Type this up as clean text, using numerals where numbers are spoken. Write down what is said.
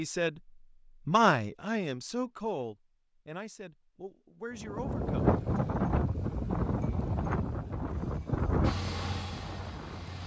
He said, "My, I am so cold." And I said, "Well, where's your overcoat?"